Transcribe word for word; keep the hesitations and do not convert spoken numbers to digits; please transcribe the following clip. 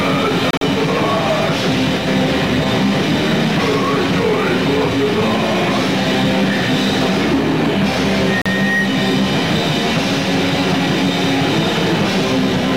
(no speech)